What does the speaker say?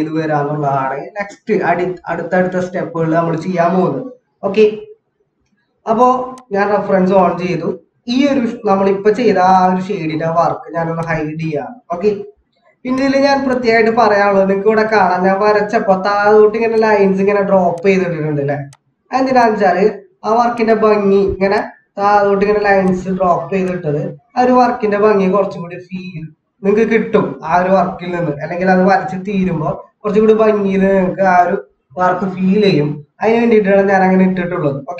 ചെയ്തു വരാന്നുള്ളതാണ് നെക്സ്റ്റ് അടുത്തടുത്ത സ്റ്റെപ്പുകൾ നമ്മൾ ചെയ്യാൻ പോകുന്നത്. ഓക്കെ, അപ്പോ ഞാൻ റെഫറൻസ് ഓൺ ചെയ്തു. ഈ ഒരു നമ്മളിപ്പോ ചെയ്ത ആ ഒരു ഷെയ്ഡിന്റെ വർക്ക് ഞാനൊന്ന് ഹൈഡ് ചെയ്യാം. ഓക്കെ, പിന്നെ ഇതിൽ ഞാൻ പ്രത്യേകമായിട്ട് പറയാനുള്ളത് നിങ്ങൾക്ക് ഇവിടെ കാണാം, ഞാൻ വരച്ചപ്പോ താഴോട്ട് ഇങ്ങനെ ലൈൻസ് ഇങ്ങനെ ഡ്രോപ്പ് ചെയ്തിട്ടുണ്ട് അല്ലെ. എന്തിനാന്ന് വെച്ചാല് ആ വർക്കിന്റെ ഭംഗി ഇങ്ങനെ താഴോട്ട് ഇങ്ങനെ ലൈൻസ് ഡ്രോപ്പ് ചെയ്തിട്ടത് ആ ഒരു വർക്കിന്റെ ഭംഗി കുറച്ചും കൂടി ഫീൽ നിങ്ങൾക്ക് കിട്ടും ആ ഒരു വർക്കിൽ നിന്ന്. അല്ലെങ്കിൽ അത് വരച്ച് തീരുമ്പോൾ കുറച്ചും കൂടി ഭംഗിയിൽ നിങ്ങൾക്ക് ആ ഒരു വർക്ക് ഫീൽ ചെയ്യും. അതിന് വേണ്ടിയിട്ടാണ് ഞാൻ അങ്ങനെ ഇട്ടിട്ടുള്ളത്. ഓക്കെ,